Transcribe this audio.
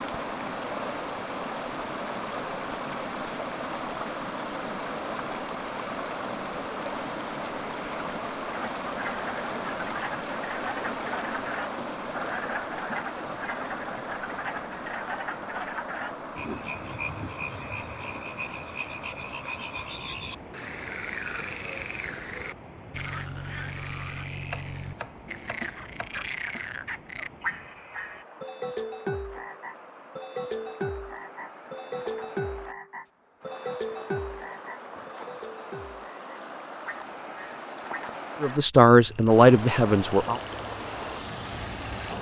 Of the stars and the light of the heavens were up.